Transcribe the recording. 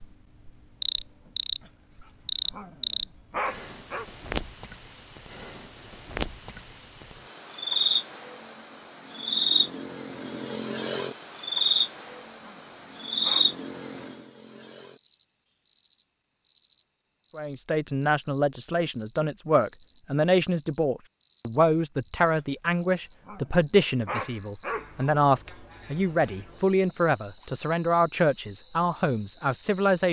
Swaying state and national legislation has done its work, and the nation is debauched. The woes, the terror, the anguish, the perdition of this evil, and then ask, are you ready, fully and forever, to surrender our churches, our homes, our civilization,